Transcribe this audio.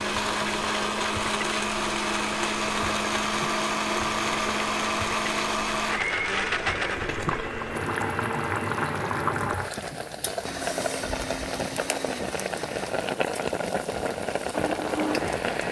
(no speech)